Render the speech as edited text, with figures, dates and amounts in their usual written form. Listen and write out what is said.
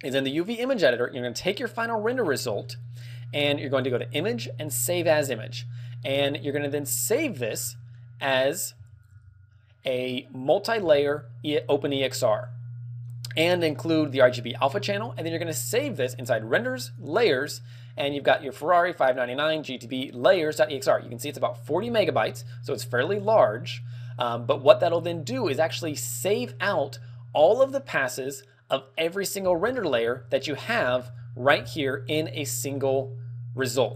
is in the UV image editor, you're going to take your final render result and you're going to go to image and save as image. And you're going to then save this as a multi-layer OpenEXR and include the RGB alpha channel. And then you're going to save this inside renders, layers, and you've got your Ferrari 599 GTB layers.exr. You can see it's about 40 megabytes, so it's fairly large. But what that'll then do is actually save out all of the passes of every single render layer that you have right here in a single result.